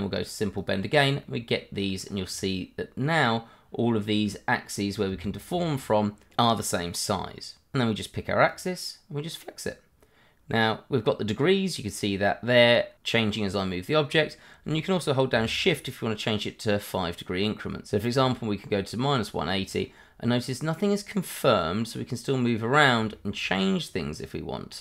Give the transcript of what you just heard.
We'll go to simple bend again. We get these, and you'll see that now all of these axes where we can deform from are the same size. And then we just pick our axis and we just flex it. Now we've got the degrees, you can see that they're changing as I move the object, and you can also hold down Shift if you want to change it to 5-degree increments. So for example, we can go to -180, and notice nothing is confirmed, so we can still move around and change things if we want.